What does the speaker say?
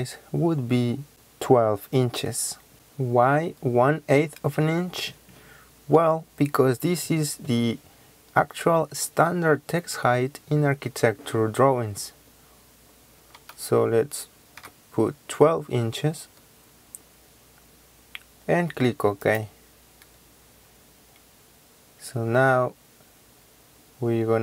would be 12 inches. Why 1/8 of an inch? Well, because this is the actual standard text height in architecture drawings. So let's put 12 inches and click OK. So now we're going